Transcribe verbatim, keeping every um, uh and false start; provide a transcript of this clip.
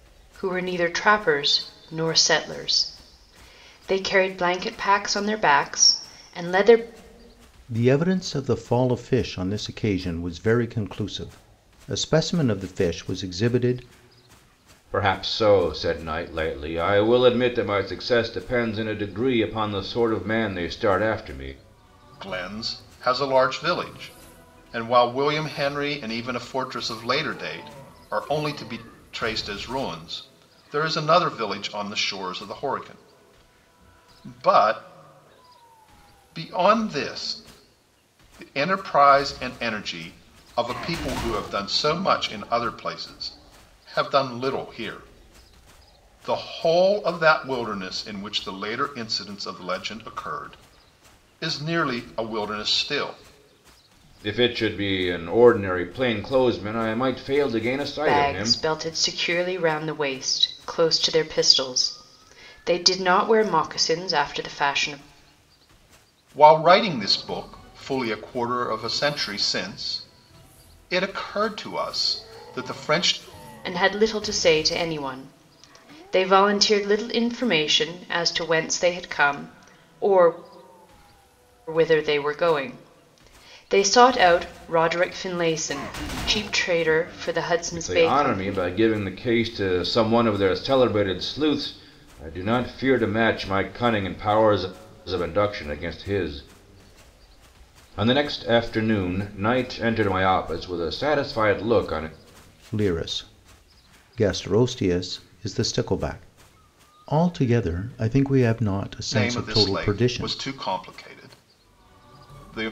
who were neither trappers nor settlers. They carried blanket packs on their backs and led their... The evidence of the fall of fish on this occasion was very conclusive. A specimen of the fish was exhibited. Perhaps so, said Knight lightly. I will admit that my success depends in a degree upon the sort of man they start after me. Glenn's has a large village, and while William Henry and even a fortress of later date are only to be traced as ruins, there is another village on the shores of the Horican. But beyond this, the enterprise and energy of a people who have done so much in other places have done little here. The whole of that wilderness in which the later incidents of legend occurred is nearly a wilderness still. If it should be an ordinary plainclothesman, I might fail to gain a sight of him. Bags belted securely round the waist, close to their pistols. They did not wear moccasins after the fashion of... While writing this book, fully a quarter of a century since, it occurred to us that the French... and had little to say to anyone. They volunteered little information as to whence they had come, or whither they were going. They sought out Roderick Finlayson, chief trader for the Hudson's Bay. They honor me by giving the case to some one of their celebrated sleuths. I do not fear to match my cunning and powers of induction against his. On the next afternoon, Knight entered my office with a satisfied look on it. Lyris. Gasterosteus is the stickleback. Altogether, I think we have not a sense of total perdition. Was too complicated.